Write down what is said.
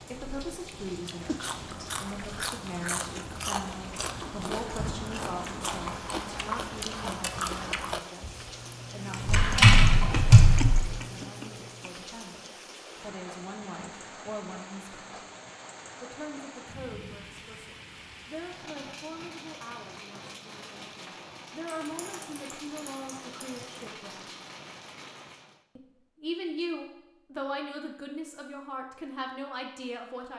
If the purpose of food is enough, and the purpose of marriage is the family, the whole question resolves itself into not eating the husband and not having for the family, that is, one wife or one husband. The terms of the code were explicit. There are formidable hours in which there are moments when the penal laws decree shipwreck. Even you, though I know the goodness of your heart, can have no idea of what I